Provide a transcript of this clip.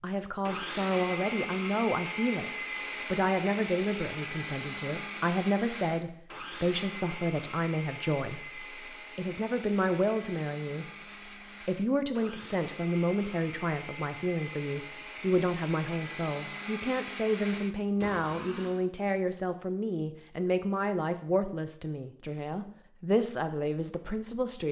I have caused sorrow already, I know, I feel it. But I have never deliberately consented to it. I have never said, they shall suffer that I may have joy. It has never been my will to marry you. If you were to win consent from the momentary triumph of my feeling for you, you would not have my whole soul. You can't save them from pain now, you can only tear yourself from me and make my life worthless to me. Mr. Hale, this, I believe, is the principal street